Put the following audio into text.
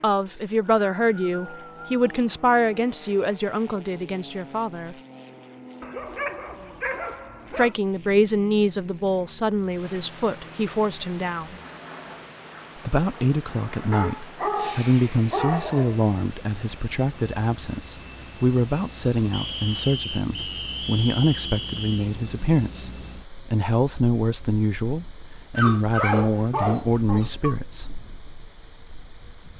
of, if your brother heard you, he would conspire against you as your uncle did against your father. Striking the brazen knees of the bull suddenly with his foot, he forced him down. About 8 o'clock at night, having become seriously alarmed at his protracted absence, we were about setting out in search of him, when he unexpectedly made his appearance, in health no worse than usual, and in rather more than ordinary spirits.